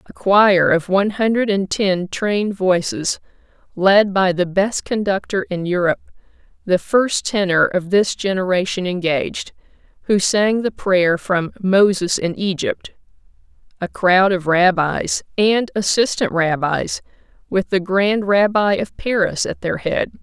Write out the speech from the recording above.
a choir of 110 trained voices, led by the best conductor in Europe, the first tenor of this generation engaged, who sang the prayer from Moses in Egypt. A crowd of rabbis and assistant rabbis, with the Grand Rabbi of Paris at their head.